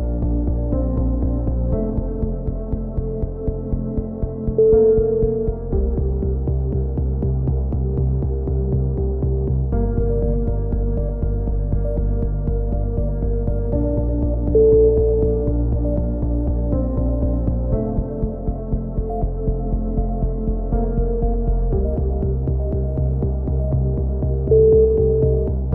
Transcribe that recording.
(no speech)